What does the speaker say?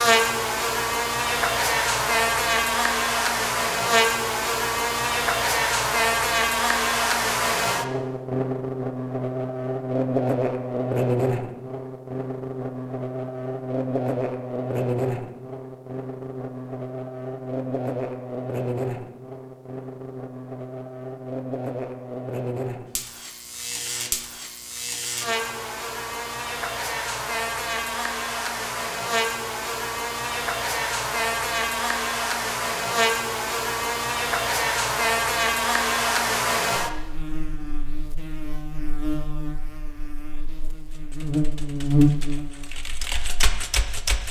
(no speech)